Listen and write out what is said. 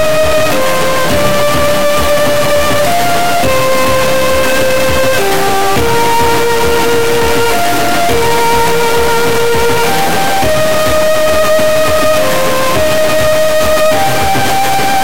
(no speech)